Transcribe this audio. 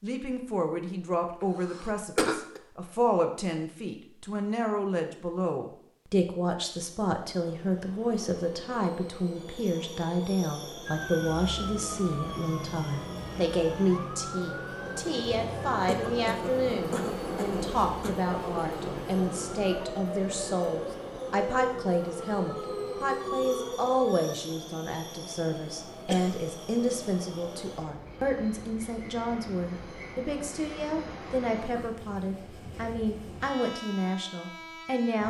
Leaping forward, he dropped over the precipice, a fall of 10 feet, to a narrow ledge below. Dick watched the spot till he heard the voice of the tide between the piers die down, like the wash of the sea at low tide. They gave me tea at 5 in the afternoon, and talked about art and the state of their souls. I pipe-clayed his helmet. Pipe-clay is always used on active service and is indispensable to art. Curtains in St. John's Wood. The big studio? Then I pepper-potted. I went to the National. And now